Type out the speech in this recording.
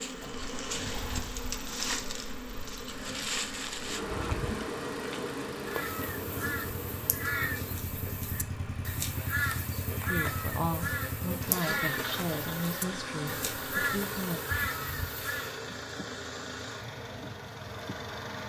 Please, for all, look light that shed on this mystery. Please help.